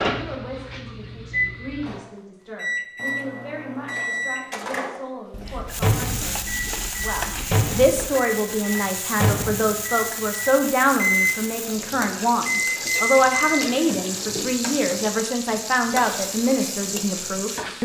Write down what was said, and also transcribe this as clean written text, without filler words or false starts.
You were whisked into the kitchen, grievously disturbed, looking very much distracted with the soul of the corpse behind you. Well, this story will be a nice handle for those folks who are so down on me for making currant wine, although I haven't made any for 3 years ever since I found out that the minister didn't approve.